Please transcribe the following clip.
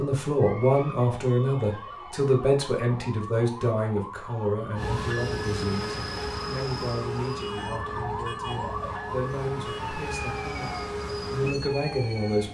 on the floor, one after another, till the beds were emptied of those dying of cholera and every other disease. Many died immediately after being brought in. Their moans would pierce the heart. The look of agony on those